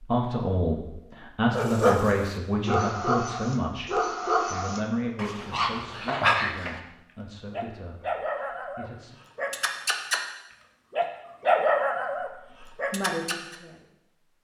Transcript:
After all, as for the embrace of which he had thought so much, and the memory of which was so sweet to him and so bitter, it had... Muttered